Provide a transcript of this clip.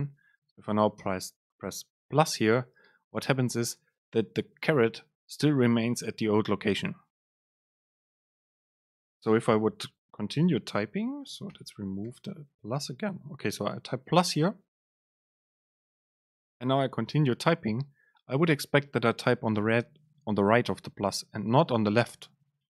If I now press plus here, what happens is that the caret still remains at the old location. So if I would continue typing, so let's remove the plus again. Okay, so I type plus here. And now I continue typing. I would expect that I type on the right of the plus and not on the left.